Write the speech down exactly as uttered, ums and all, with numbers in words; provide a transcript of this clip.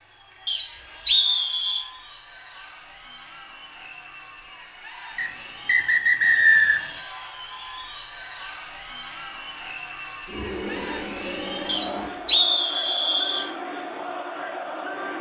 (no speech)